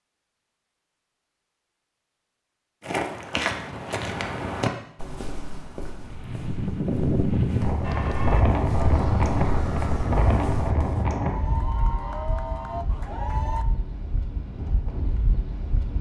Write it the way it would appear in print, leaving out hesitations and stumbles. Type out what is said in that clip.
(no speech)